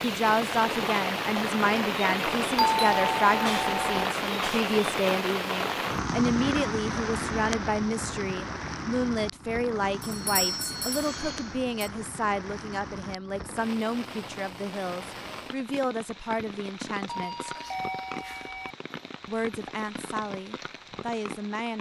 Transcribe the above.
He drowsed off again, and his mind began piecing together fragments and scenes from the previous day and evening. And immediately he was surrounded by mystery, moonlit, fairy-like and white, a little crooked being at his side looking up at him like some gnome creature of the hills, revealed as a part of the enchantment. Words of Aunt Sally. That is a man